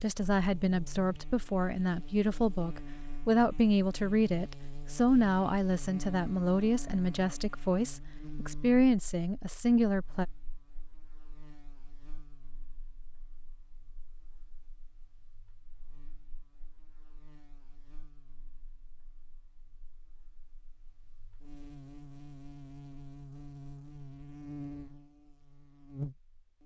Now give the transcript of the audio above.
just as I had been absorbed before in that beautiful book, without being able to read it, so now I listened to that melodious and majestic voice, experiencing a singular pleasure.